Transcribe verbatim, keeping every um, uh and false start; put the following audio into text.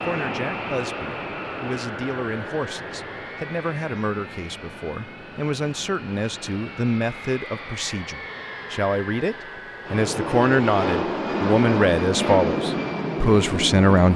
Coroner Jack Busby, who is a dealer in horses, had never had a murder case before and was uncertain as to the method of procedure. "Shall I read it?" And as the coroner nodded, the woman read as follows. Clothes were sent around